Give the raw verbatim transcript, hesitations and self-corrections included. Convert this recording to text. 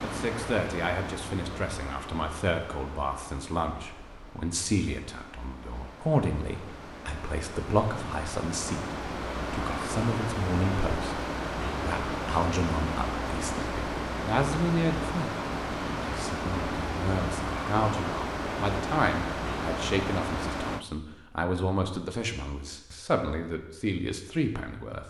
At six thirty, I had just finished dressing after my third cold bath since lunch, when Celia tapped on the door. Accordingly, I placed the block of ice on the seat, took off some of its morning post, and wrapped Algernon up peacefully. As we neared the front, I suddenly became nervous about Algernon. By the time I had shaken off Missus Thompson, I was almost at the fishmonger's. Suddenly, the Celia's three-pennyworth